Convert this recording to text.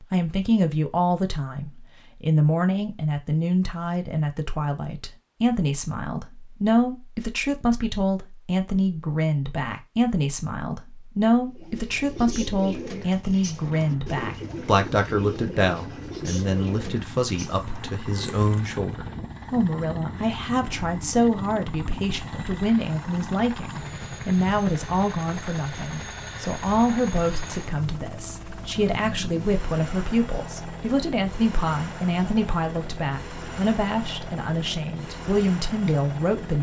I am thinking of you all the time, in the morning and at the noontide and at the twilight." Anthony smiled. No, if the truth must be told, Anthony grinned back. Anthony smiled. No, if the truth must be told, Anthony grinned back. Black Doctor looked at Dal, and then lifted Fuzzy up to his own shoulder. "Oh, Marilla, I have tried so hard to be patient and to win Anthony's liking, and now it has all gone for nothing." So all her boasts had come to this. She had actually whipped one of her pupils. He looked at Anthony Pye, and Anthony Pye looked back, unabashed and unashamed. William Tyndale wrote the